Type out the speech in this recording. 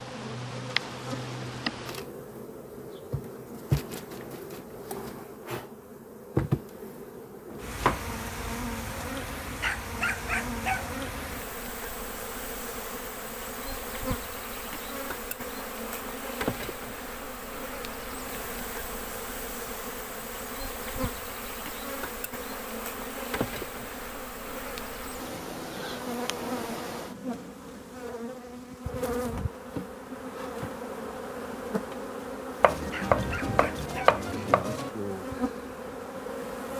(no speech)